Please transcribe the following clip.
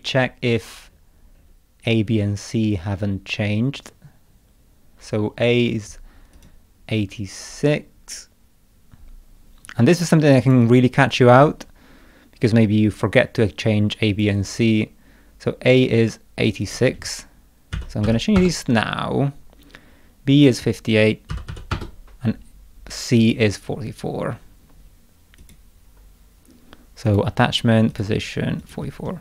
check if A, B and C haven't changed. So A is 86, and this is something that can really catch you out because maybe you forget to change A, B and C. So A is 86, so I'm going to change these now. B is 58 and C is 44. So attachment position 44.